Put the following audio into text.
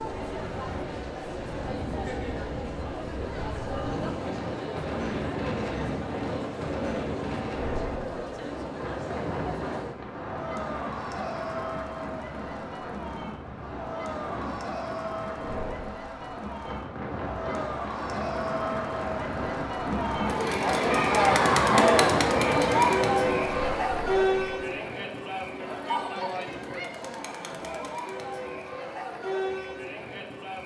(no speech)